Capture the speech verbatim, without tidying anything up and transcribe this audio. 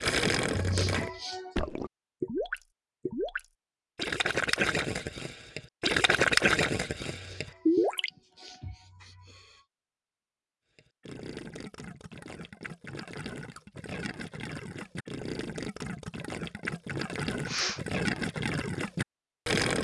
(no speech)